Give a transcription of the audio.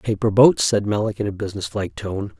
"Paper boats," said Melick in a businesslike tone.